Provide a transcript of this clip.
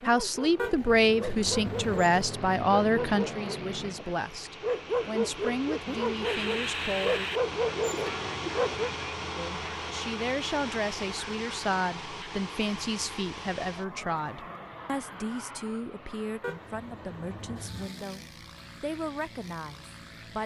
How sleep the brave who sink to rest by all their country's wishes blessed, when spring with dewy fingers cold, she there shall dress a sweeter sod than fancy's feet have ever trod. As these two appeared in front of the merchant's window, they were recognized